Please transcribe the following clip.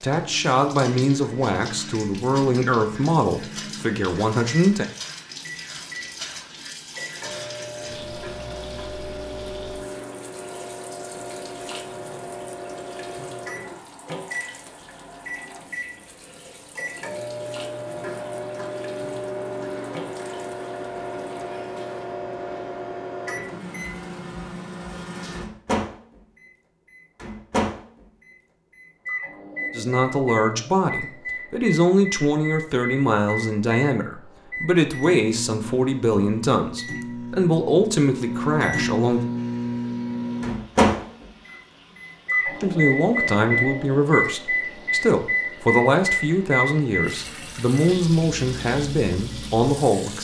Attach shot by means of wax to the whirling Earth model, figure 110. Is not a large body. It is only 20 or 30 miles in diameter, but it weighs some 40 billion tons and will ultimately crash along. In a long time it will be reversed. Still, for the last few thousand years, the moon's motion has been, on the whole,